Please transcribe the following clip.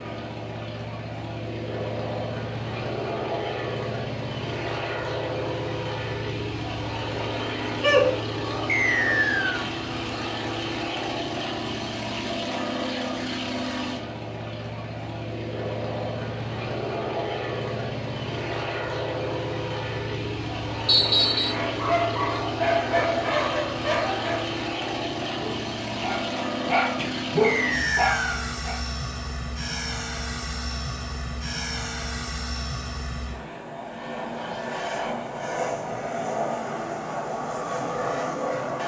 (no speech)